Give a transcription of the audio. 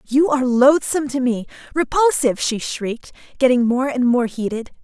"You are loathsome to me, repulsive," she shrieked, getting more and more heated.